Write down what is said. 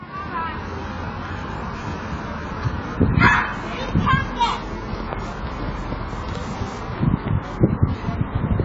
(no speech)